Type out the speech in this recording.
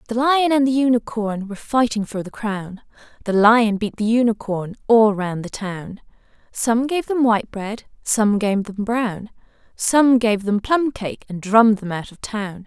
The lion and the unicorn were fighting for the crown. The lion beat the unicorn all round the town. Some gave them white bread, some gave them brown. Some gave them plum cake and drummed them out of town.